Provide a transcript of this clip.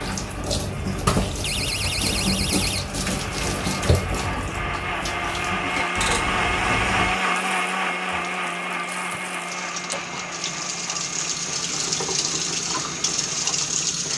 (no speech)